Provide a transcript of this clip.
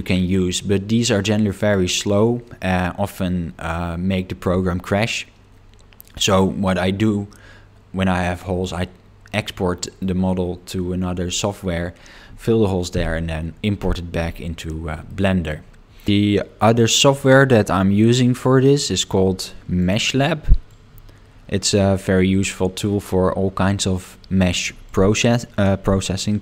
can use, but these are generally very slow, often make the program crash. So what I do when I have holes, I export the model to another software, fill the holes there, and then import it back into Blender. The other software that I'm using for this is called MeshLab. It's a very useful tool for all kinds of mesh processing